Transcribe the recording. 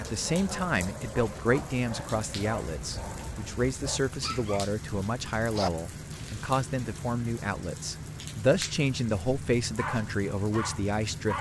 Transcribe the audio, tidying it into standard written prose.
At the same time, it built great dams across the outlets, which raised the surface of the water to a much higher level and caused them to form new outlets, thus changing the whole face of the country over which the ice drifted.